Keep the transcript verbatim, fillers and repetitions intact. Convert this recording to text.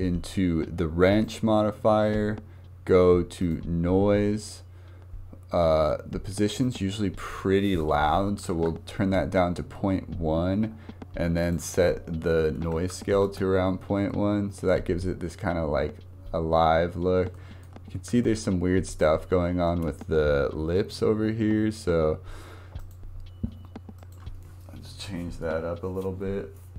into the wrench modifier, go to noise. Uh, the position's usually pretty loud, so we'll turn that down to zero point one and then set the noise scale to around zero point one, so that gives it this kind of like alive look. You can see there's some weird stuff going on with the lips over here, so let's change that up a little bit.